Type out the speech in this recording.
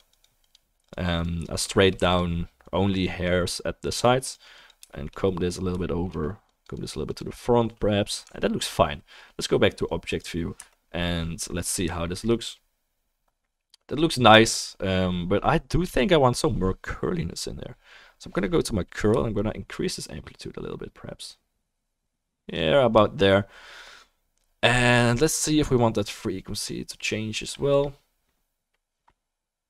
straight down, only hairs at the sides, and comb this a little bit over, comb this a little bit to the front perhaps, and that looks fine. Let's go back to object view and let's see how this looks. That looks nice, but I do think I want some more curliness in there. So I'm gonna go to my curl and I'm gonna increase this amplitude a little bit perhaps. Yeah, about there. And let's see if we want that frequency to change as well.